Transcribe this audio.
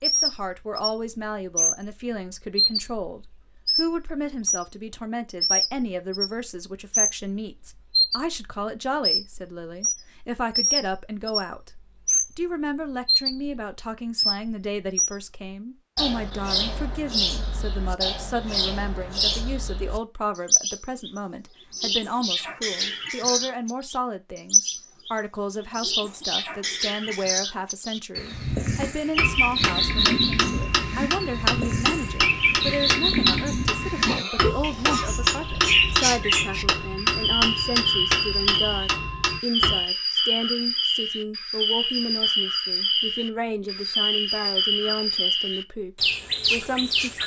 If the heart were always malleable and the feelings could be controlled, who would permit himself to be tormented by any of the reverses which affection meets?" "I should call it jolly," said Lily, "if I could get up and go out. Do you remember lecturing me about talking slang the day that he first came?" "Oh, my darling, forgive me," said the mother, suddenly remembering that the use of the old proverb at the present moment had been almost cruel. The older and more solid things, articles of household stuff that stand the wear of half a century, had been in the small house when they came to it. "I wonder how he is managing, for there is nothing on earth to sit upon but the old lump of a carpet," sighed the Tackleton, an armed sentry stood on guard inside, standing, sitting, or walking monotonously within range of the shining barrels in the arm chest on the poop, where some 6